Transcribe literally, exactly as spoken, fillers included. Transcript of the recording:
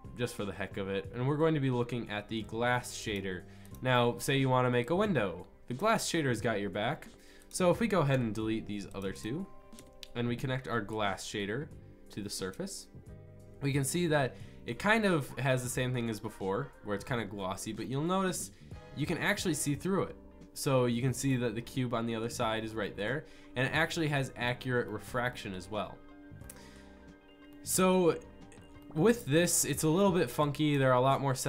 just for the heck of it. And we're going to be looking at the glass shader. Now, say you want to make a window. The glass shader's got your back. So if we go ahead and delete these other two, and we connect our glass shader to the surface, we can see that it kind of has the same thing as before, where it's kind of glossy, but you'll notice you can actually see through it. So you can see that the cube on the other side is right there, and it actually has accurate refraction as well. So with this, it's a little bit funky. There are a lot more